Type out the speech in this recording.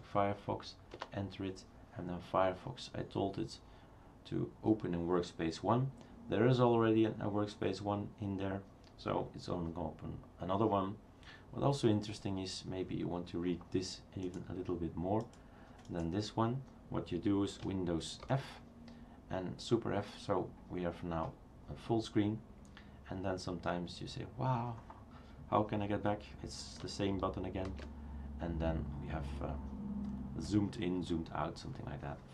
Firefox, enter it, and then Firefox. I told it to open in workspace 1. There is already a workspace 1 in there, so it's only going to open another one. What also interesting is maybe you want to read this even a little bit more than this one. What you do is Windows F and Super F, so we have now a full screen. And then sometimes you say, wow, how can I get back? It's the same button again. And then we have zoomed in, zoomed out, something like that.